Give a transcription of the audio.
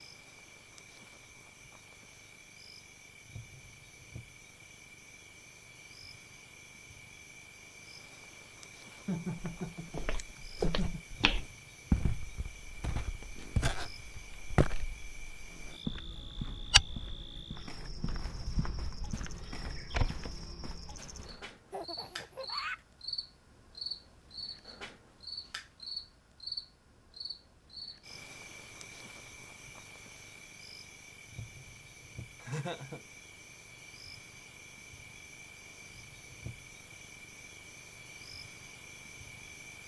(no speech)